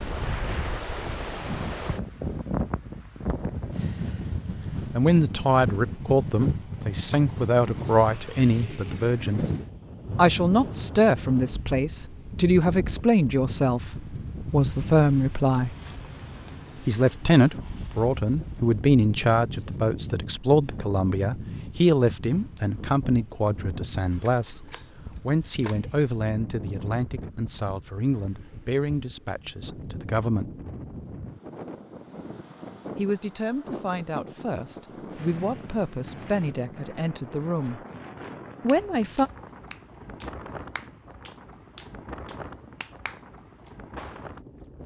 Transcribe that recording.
And when the tide rip caught them, they sank without a cry to any but the Virgin. "I shall not stir from this place till you have explained yourself," was the firm reply. His lieutenant, Broughton, who had been in charge of the boats that explored the Columbia, here left him and accompanied Quadra to San Blas, whence he went overland to the Atlantic and sailed for England, bearing dispatches to the government. He was determined to find out first with what purpose Bennydeck had entered the room. When I